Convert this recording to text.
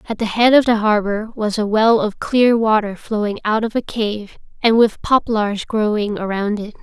At the head of the harbor was a well of clear water flowing out of a cave, and with poplars growing around it.